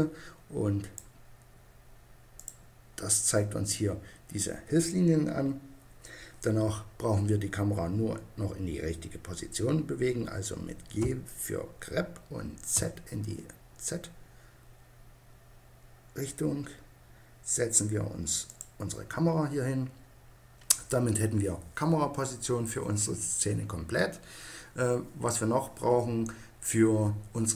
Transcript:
und das zeigt uns hier diese Hilfslinien an. Danach brauchen wir die Kamera nur noch in die richtige Position bewegen, also mit G für Grep und Z in die Z-Richtung. Setzen wir uns unsere Kamera hier hin. Damit hätten wir Kameraposition für unsere Szene komplett. Was wir noch brauchen für unsere